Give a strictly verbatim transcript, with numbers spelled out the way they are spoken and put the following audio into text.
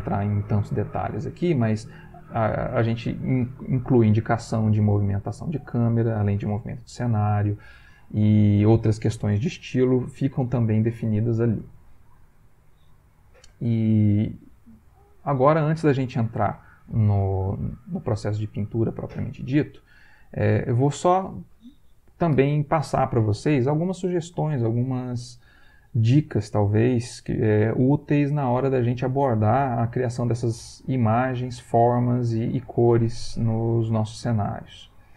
entrar em tantos detalhes aqui, mas a, a gente in, inclui indicação de movimentação de câmera, além de movimento de cenário, e outras questões de estilo ficam também definidas ali. E agora, antes da gente entrar no, no processo de pintura propriamente dito, é, eu vou só também passar para vocês algumas sugestões, algumas dicas, talvez, que, é, úteis na hora da gente abordar a criação dessas imagens, formas e, e cores nos nossos cenários.